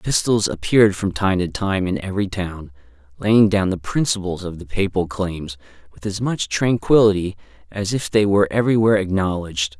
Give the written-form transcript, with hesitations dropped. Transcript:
Pistols appeared from time to time in every town, laying down the principles of the papal claims with as much tranquility as if they were everywhere acknowledged.